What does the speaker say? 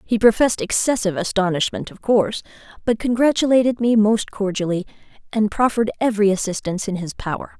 He professed excessive astonishment, of course, but congratulated me most cordially, and proffered every assistance in his power.